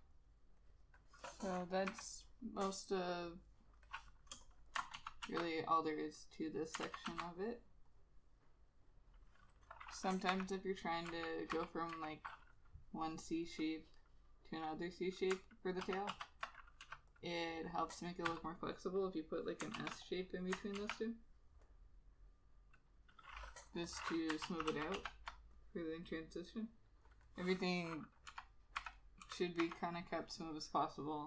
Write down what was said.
So that's most of really all there is to this section of it. Sometimes if you're trying to go from like one C shape to another C shape for the tail, it helps to make it look more flexible if you put like an S shape in between those two. Just to smooth it out for the transition. Everything should be kind of kept smooth as possible.